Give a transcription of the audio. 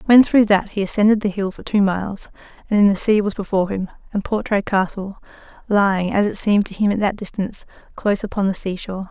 When through that he ascended the hill for 2 miles, and then the sea was before him, and Portray Castle, lying, as it seemed to him at that distance, close upon the seashore.